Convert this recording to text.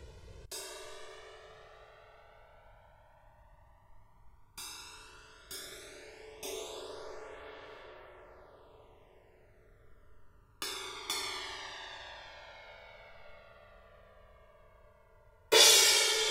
(no speech)